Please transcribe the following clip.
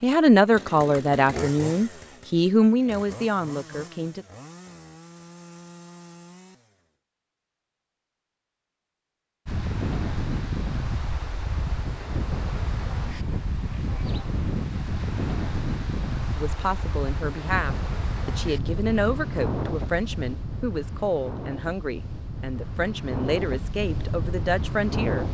He had another caller that afternoon. He whom we know as the onlooker came to... was possible in her behalf, that she had given an overcoat to a Frenchman who was cold and hungry, and the Frenchman later escaped over the Dutch frontier.